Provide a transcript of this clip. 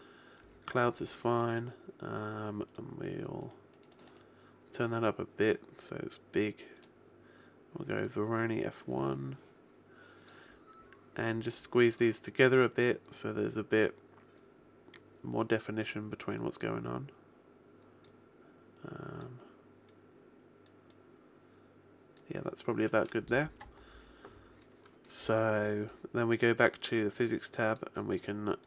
Clouds is fine, and we'll turn that up a bit so it's big. We'll go Voronoi F1 and just squeeze these together a bit so there's a bit more definition between what's going on. Yeah, that's probably about good there. So then we go back to the physics tab and we can